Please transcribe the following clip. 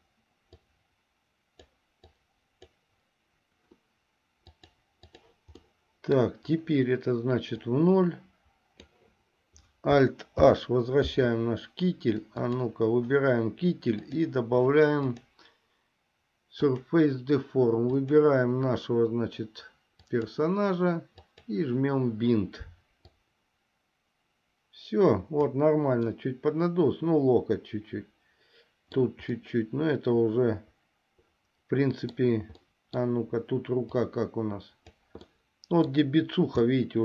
Так, теперь это значит в 0. Alt-H. Возвращаем наш китель. А ну-ка, выбираем китель и добавляем Surface Deform. Выбираем нашего, значит, персонажа и жмем Bind. Все, вот нормально. Чуть поднадулся. Ну, локоть чуть-чуть. Тут чуть-чуть. Но это уже, в принципе, а ну-ка, тут рука как у нас. Вот где бицуха, видите,